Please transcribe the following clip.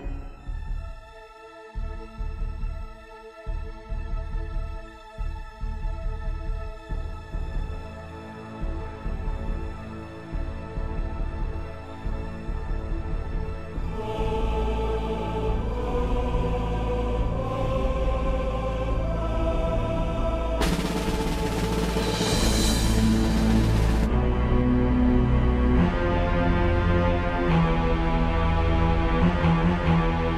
(no speech)